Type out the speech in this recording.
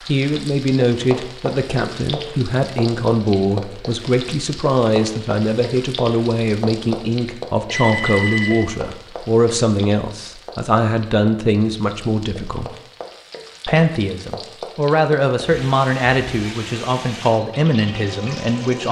Here it may be noted that the captain, who had ink on board, was greatly surprised that I never hit upon a way of making ink of charcoal and water, or of something else, as I had done things much more difficult. Pantheism, or rather of a certain modern attitude which is often called immanentism, and which